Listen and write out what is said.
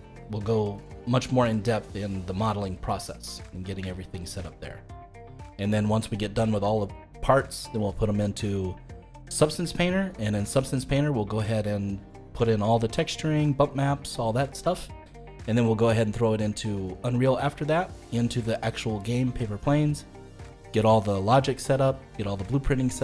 we'll go much more in depth in the modeling process and getting everything set up there. And then once we get done with all the parts, then we'll put them into Substance Painter, and in Substance Painter we'll go ahead and put in all the texturing, bump maps, all that stuff, and then we'll go ahead and throw it into Unreal after that, into the actual game Paper Planes, get all the logic set up, get all the blueprinting set